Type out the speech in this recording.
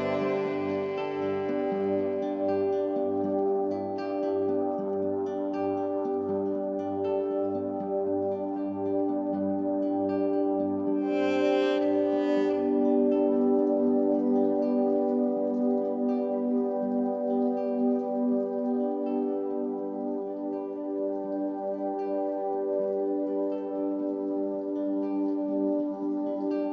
(no speech)